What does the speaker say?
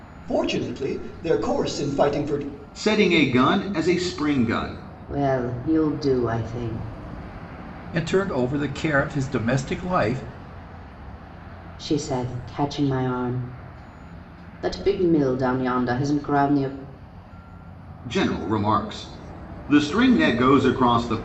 Fortunately, they're coarse in fighting for... Setting a gun as a spring gun. Well, you'll do, I think. And turned over the care of his domestic life, she said, catching my arm. That big mill down yonder hasn't ground the... General remarks. The string that goes across the